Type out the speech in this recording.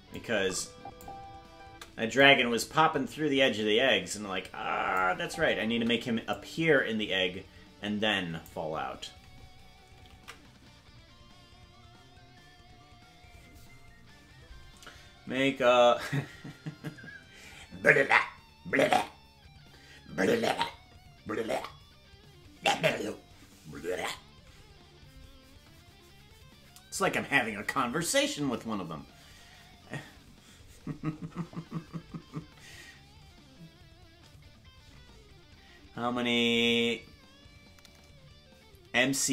Because a dragon was popping through the edge of the eggs, and like, that's right, I need to make him appear in the egg and then fall out. Make a... It's like I'm having a conversation with one of them. How many MC